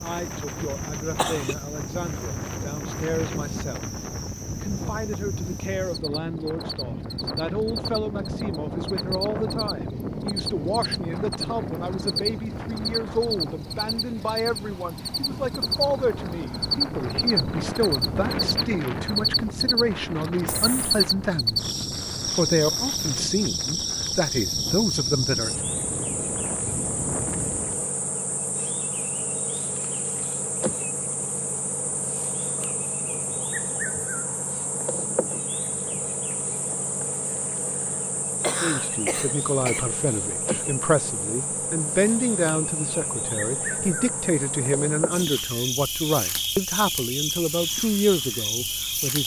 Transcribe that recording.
I took your Agrafena Alexandria downstairs myself, confided her to the care of the landlord's daughter. That old fellow Maximov is with her all the time. He used to wash me in the tub when I was a baby 3 years old, abandoned by everyone. He was like a father to me. People here bestow a vast deal too much consideration on these unpleasant animals, for they are often seen, that is, those of them that are... said Nikolai Parfenovich, impressively, and bending down to the secretary, he dictated to him in an undertone what to write. He lived happily until about 2 years ago, when he